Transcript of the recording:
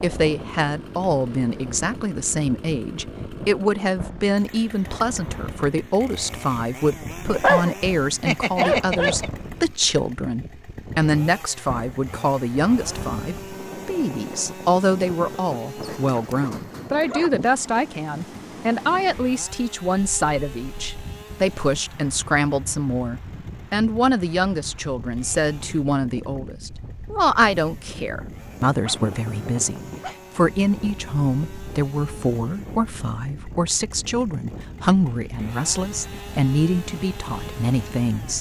If they had all been exactly the same age, it would have been even pleasanter, for the oldest 5 would put on airs and call the others the children, and the next 5 would call the youngest 5 babies, although they were all well grown. But I do the best I can, and I at least teach one side of each. They pushed and scrambled some more, and one of the youngest children said to one of the oldest, "Well, I don't care." Mothers were very busy, for in each home there were 4 or 5 or 6 children, hungry and restless and needing to be taught many things.